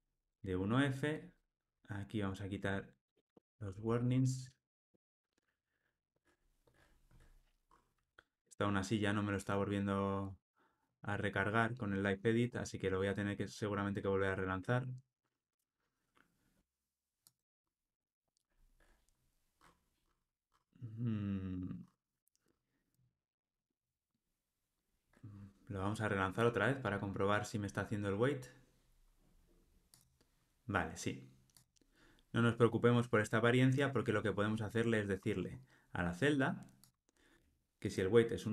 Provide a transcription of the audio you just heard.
de 1F. Aquí vamos a quitar los warnings. Esto aún así ya no me lo está volviendo a recargar con el Live Edit, así que lo voy a tener que seguramente que volver a relanzar. Lo vamos a relanzar otra vez para comprobar si me está haciendo el wait. Vale, sí. No nos preocupemos por esta apariencia porque lo que podemos hacerle es decirle a la celda que si el wait es